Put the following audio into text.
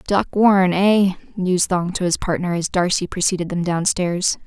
"Duck Warren, eh?" mused Thong to his partner as Darcy preceded them downstairs.